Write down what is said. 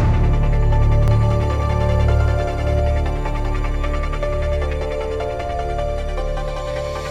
(no speech)